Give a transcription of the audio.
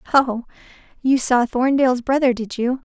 Oh, you saw Thorndale's brother, did you?